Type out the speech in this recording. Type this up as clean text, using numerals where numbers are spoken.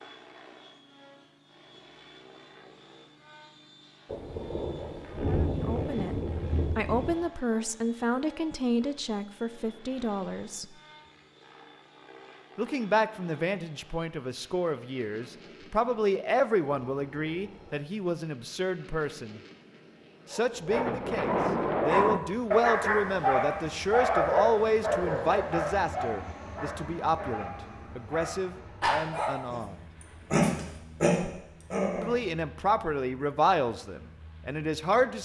Open it. I opened the purse and found it contained a check for $50. Looking back from the vantage point of a score of years, probably everyone will agree that he was an absurd person. Such being the case, they will do well to remember that the surest of all ways to invite disaster is to be opulent, aggressive, and unarmed. Probably and improperly reviles them, and it is hard to